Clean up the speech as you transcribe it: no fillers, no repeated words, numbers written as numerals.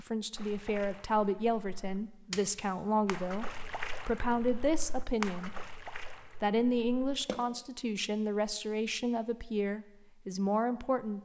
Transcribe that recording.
reference to the affair of Talbot Yelverton, Viscount Longueville, propounded this opinion, that in the English constitution the restoration of a peer is more important